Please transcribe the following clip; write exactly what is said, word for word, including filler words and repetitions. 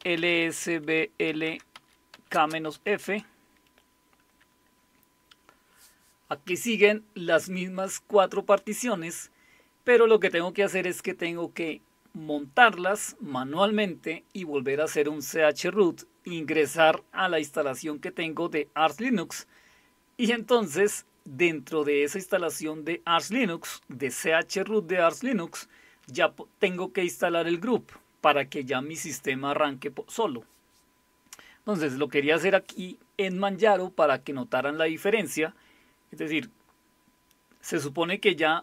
L S B L K menos F. Aquí siguen las mismas cuatro particiones, pero lo que tengo que hacer es que tengo que montarlas manualmente y volver a hacer un chroot, ingresar a la instalación que tengo de Arch Linux, y entonces dentro de esa instalación de Arch Linux, de chroot de Arch Linux, ya tengo que instalar el group para que ya mi sistema arranque solo. Entonces lo quería hacer aquí en Manjaro para que notaran la diferencia. Es decir, se supone que ya